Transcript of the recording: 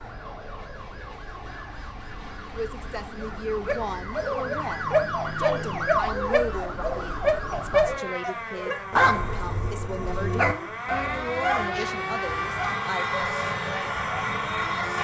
Was success in the year one or when? Gentlemen, I know we're ruffians, expostulated Kid. Come, this will never do. You reward in addition others.